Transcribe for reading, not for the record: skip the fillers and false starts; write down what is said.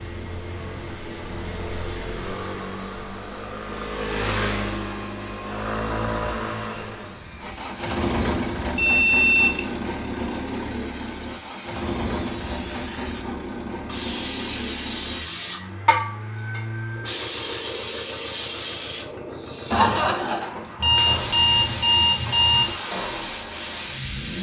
(no speech)